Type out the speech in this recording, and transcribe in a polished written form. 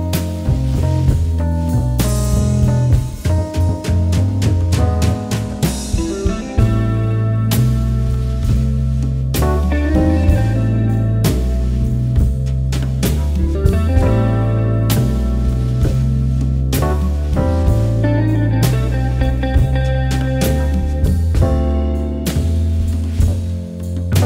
(no speech)